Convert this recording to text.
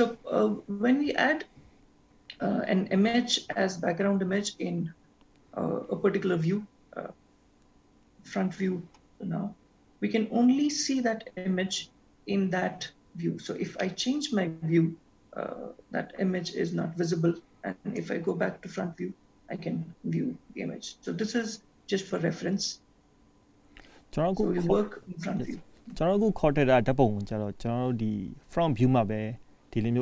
So when we add an image as background image in a particular view, front view now, we can only see that image in that view. So if I change my view, that image is not visible. And if I go back to front view, I can view the image. So this is just for reference. So we work in front view. ကျွန်တော်တို့ခေါ်တဲ့ဓာတ်ပုံကိုကျတော့ကျွန်တော်တို့ဒီ front view မှာပဲဒီလို